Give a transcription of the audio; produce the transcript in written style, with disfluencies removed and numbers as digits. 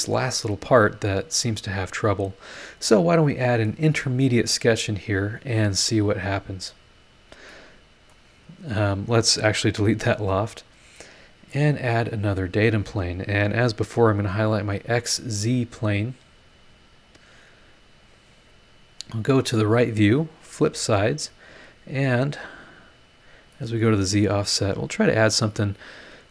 last little part that seems to have trouble. So why don't we add an intermediate sketch in here and see what happens. Let's actually delete that loft and add another datum plane. And as before, I'm going to highlight my XZ plane. I'll go to the right view, flip sides, and as we go to the Z offset, we'll try to add something